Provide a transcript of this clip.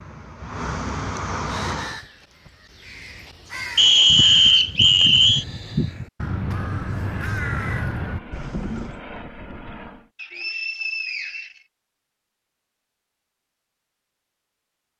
(no speech)